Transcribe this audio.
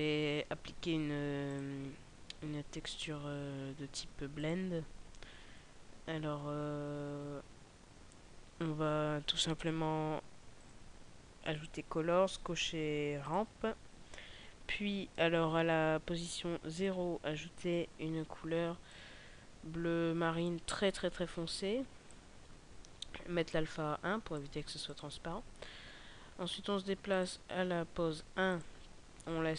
vais appliquer une texture de type blend. Alors on va tout simplement ajouter colors, cocher ramp, puis alors à la position 0 ajouter une couleur bleu marine très foncée, mettre l'alpha 1 pour éviter que ce soit transparent. Ensuite on se déplace à la pose 1, on laisse